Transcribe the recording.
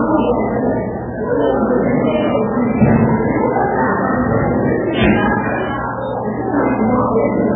(no speech)